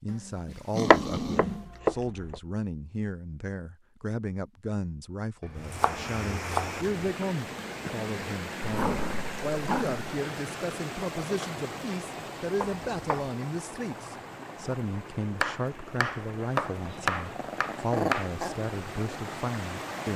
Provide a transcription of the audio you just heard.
Inside all was uproar, soldiers running here and there, grabbing up guns, rifle belts, shouting, "Here they come," followed him calmly. "While we are here discussing propositions of peace, there is a battle on in the streets." Suddenly came the sharp crack of a rifle outside, followed by a scattered burst of fire.